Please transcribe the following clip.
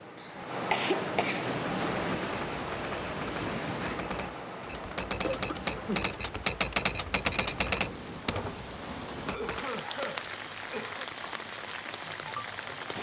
(no speech)